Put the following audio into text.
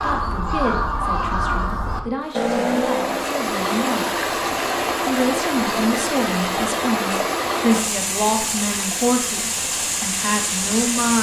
Good, said Tristram, but I shall never let Sir know. He raised him up on the sword with his friends. Then he has lost men and horses, and has no mind.